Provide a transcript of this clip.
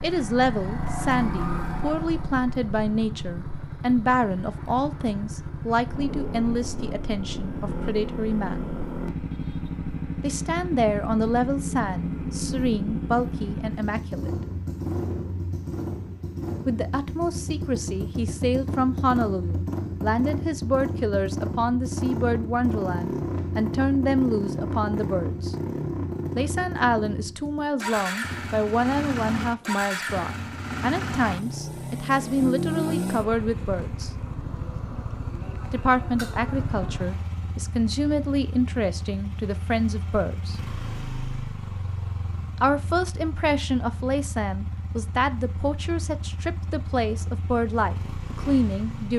It is level, sandy, poorly planted by nature, and barren of all things likely to enlist the attention of predatory man. They stand there on the level sand, serene, bulky, and immaculate. With the utmost secrecy, he sailed from Honolulu, landed his bird killers upon the seabird wonderland, and turned them loose upon the birds. Laysan Island is 2 miles long by 1.5 miles broad, and at times it has been literally covered with birds. The Department of Agriculture is consummately interesting to the friends of birds. Our first impression of Laysan was that the poachers had stripped the place of bird life, cleaning,